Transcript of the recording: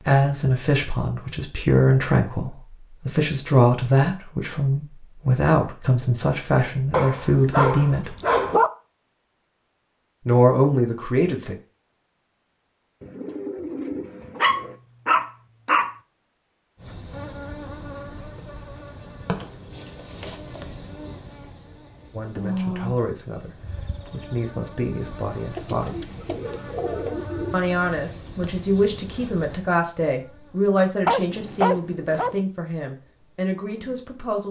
As in a fish pond which is pure and tranquil, the fishes draw to that which from without comes in such fashion that their food they deem it. Nor only the created thing, one dimension tolerates another, which needs must be if body into body. Onianus, much as you wish to keep him at Tagaste, realized that a change of scene would be the best thing for him, and agreed to his proposal